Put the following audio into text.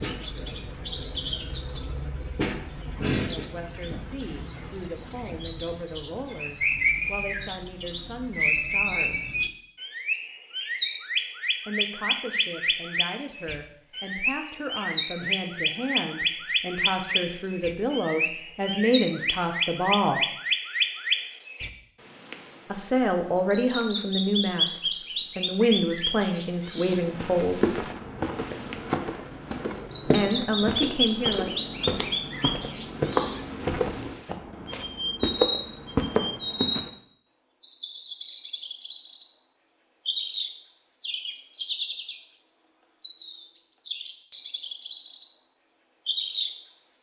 Western sea grew the foam and over the rollers, while they saw neither sun nor stars. And they caught the ship and guided her, and passed her on from hand to hand, and tossed her through the billows as maidens toss the ball. A sail already hung from the new mast, and the wind was playing in its waving folds. And unless he came here like...